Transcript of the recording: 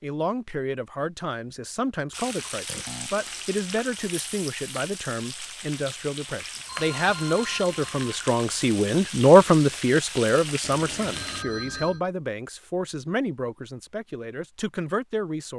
A long period of hard times is sometimes called a crisis, but it is better to distinguish it by the term industrial depression. They have no shelter from the strong sea wind, nor from the fierce glare of the summer sun. Securities held by the banks forces many brokers and speculators to convert their resources